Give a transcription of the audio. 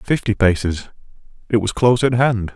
50 paces. It was close at hand.